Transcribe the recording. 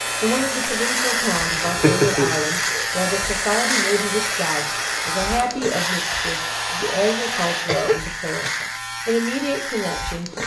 The one of the provincial towns off Rhode Island, where the society made its flag, was a happy admixture of the agricultural and the political. In immediate connection